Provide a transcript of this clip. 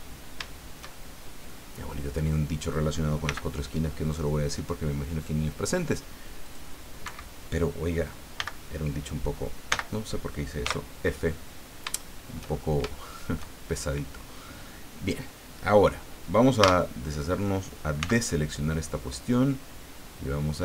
Mi abuelita tenía un dicho relacionado con las 4 esquinas que no se lo voy a decir porque me imagino que hay niños presentes. Pero oiga, era un dicho un poco, no sé por qué hice eso, un poco pesadito. Bien, ahora vamos a deshacernos, a deseleccionar esta cuestión y vamos